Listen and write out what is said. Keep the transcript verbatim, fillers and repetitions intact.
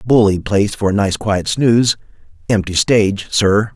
Bully placed for a nice quiet snooze. Empty stage, sir.